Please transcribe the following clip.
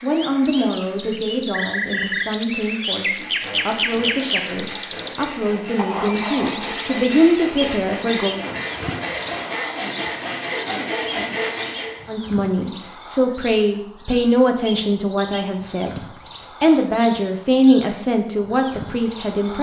When on the morrow the day dawned and the sun came forth, up rose the shepherd, up rose the maiden too, to begin to prepare for going hunt money. So pray, pay no attention to what I have said. And the badger, feigning assent to what the priest had impressed